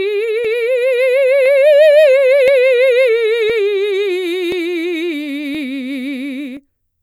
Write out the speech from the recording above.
(no speech)